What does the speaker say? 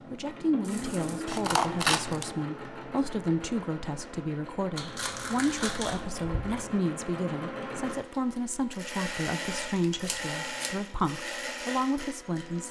Projecting many tales told of the Heavy Swordsman, most of them too grotesque to be recorded. One truthful episode must needs be given, since it forms an essential chapter of this strange history, of punk, along with his flint and